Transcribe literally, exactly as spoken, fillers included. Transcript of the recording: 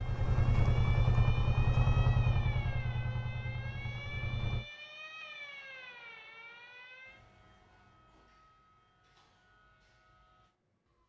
(no speech)